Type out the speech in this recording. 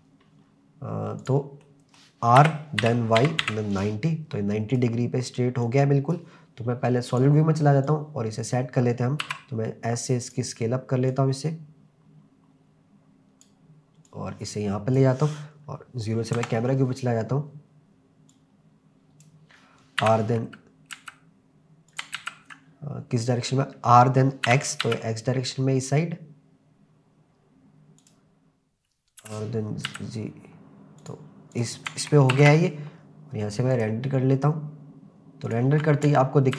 तो R then Y then 90, तो 90 degree पे स्ट्रेट हो गया बिल्कुल। तो मैं पहले सॉलिड व्यू में चला जाता हूँ और इसे सेट कर लेते हैं हम। तो मैं ऐसे इसकी स्केल अप कर लेता हूँ इसे, और इसे यहाँ पर ले जाता हूँ, और 0 से मैं कैमरा के ऊपर चला जाता हूँ। R देन किस डायरेक्शन में, R देन X, तो X डायरेक्शन में इस साइड, R देन G, तो इस पे हो गया है ये। और यहाँ से मैं रेंडर कर लेता हूँ। तो रेंडर करते ही आपको